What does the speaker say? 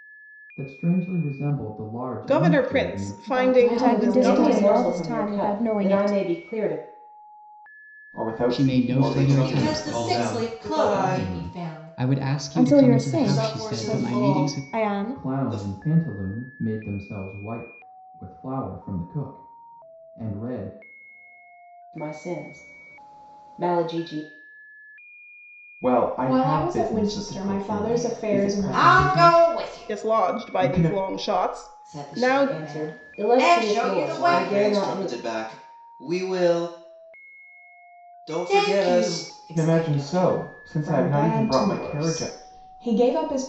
that strangely resembled the large Governor Prince finding had been disappointed all this time without knowing it. I may be cleared or without she made no further attempt. There's the 6-leaf clover we found. I would ask you to come into the house, she said, but my meetings with... I am. Clown and Pantaloon made themselves white with flour from the cook, and red. My sins. Malagigi. Well, while I was at Winchester, my father's affairs were... I'll go with you. Dislodged by these long shots. Now answered. I dare not put it back. We will. Don't forget us. Imagine so, since I have not even brought my carriage up. He gave up his